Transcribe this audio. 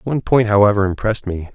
One point, however, impressed me.